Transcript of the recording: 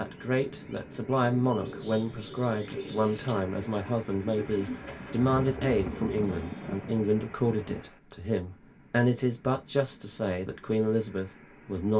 that great, that sublime monarch, when proscribed at one time, as my husband may be, demanded aid from England, and England accorded it to him. And it is but just to say that Queen Elizabeth was not